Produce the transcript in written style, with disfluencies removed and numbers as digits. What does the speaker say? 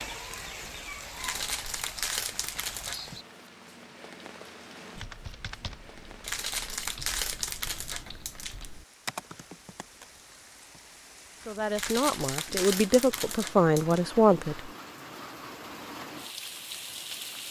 So that if not marked, it would be difficult to find what is wanted.